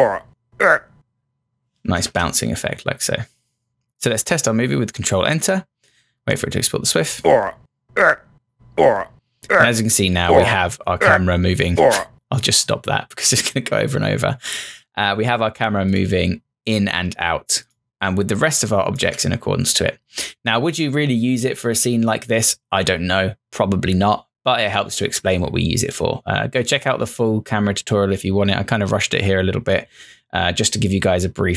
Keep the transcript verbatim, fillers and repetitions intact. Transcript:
Nice bouncing effect, like so. So let's test our movie with Control Enter. Wait for it to export the Swift. And as you can see now, we have our camera moving. I'll just stop that because it's going to go over and over. Uh, we have our camera moving in and out, and with the rest of our objects in accordance to it. Now, would you really use it for a scene like this? I don't know. Probably not. But it helps to explain what we use it for. Uh, go check out the full camera tutorial if you want it. I kind of rushed it here a little bit uh, just to give you guys a brief